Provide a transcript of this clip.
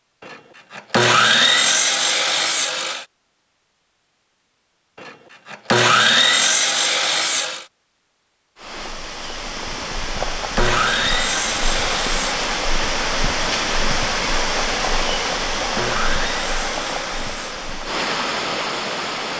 (no speech)